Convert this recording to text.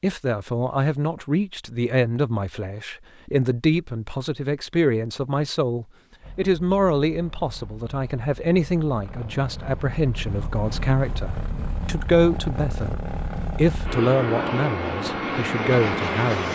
If, therefore, I have not reached the end of my flesh in the deep and positive experience of my soul, it is morally impossible that I can have anything like a just apprehension of God's character. To go to Bethel, if to learn what manners, he should go to Harrow.